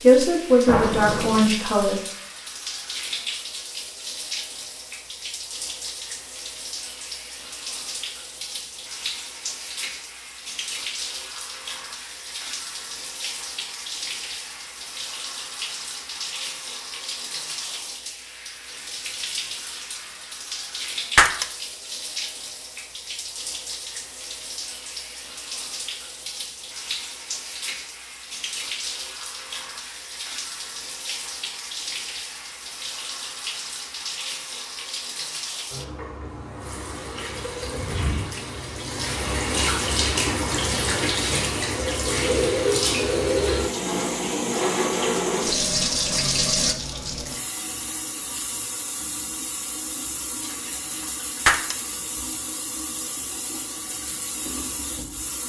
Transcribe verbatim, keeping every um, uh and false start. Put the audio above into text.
Joseph was of a dark orange color.